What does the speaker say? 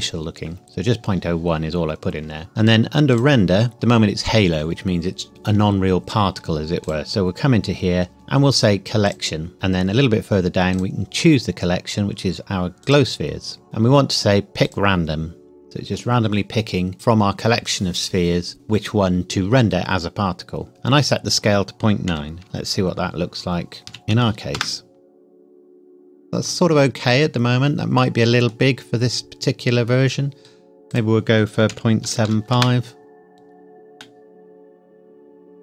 looking. So just 0.01 is all I put in there. And then under render, at the moment it's halo, which means it's a non-real particle, as it were. So we'll come into here and we'll say collection. And then a little bit further down, we can choose the collection, which is our glow spheres. And we want to say pick random. So it's just randomly picking from our collection of spheres which one to render as a particle. And I set the scale to 0.9. Let's see what that looks like in our case. That's sort of okay at the moment. That might be a little big for this particular version. Maybe we'll go for 0.75.